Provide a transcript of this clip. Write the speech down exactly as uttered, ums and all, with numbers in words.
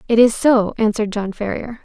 "It is so," answered John Ferrier.